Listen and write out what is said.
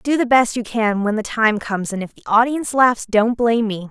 Do the best you can when the time comes, and if the audience laughs, don't blame me.